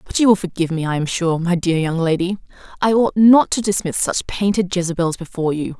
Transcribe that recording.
But you will forgive me, I am sure, my dear young lady. I ought not to dismiss such painted Jezebels before you.